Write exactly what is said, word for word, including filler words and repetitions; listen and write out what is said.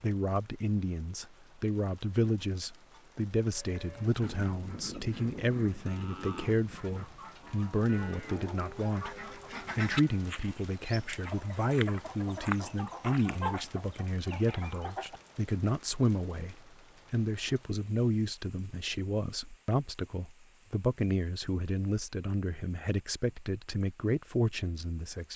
They robbed Indians. They robbed villages. They devastated little towns, taking everything that they cared for and burning what they did not want, and treating the people they captured with viler cruelties than any in which the buccaneers had yet indulged. They could not swim away, and their ship was of no use to them as she was. An obstacle. The buccaneers who had enlisted under him had expected to make great fortunes in this expedition.